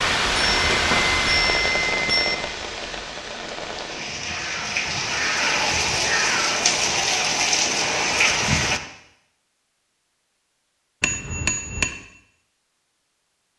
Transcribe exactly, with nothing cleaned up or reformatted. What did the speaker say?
(no speech)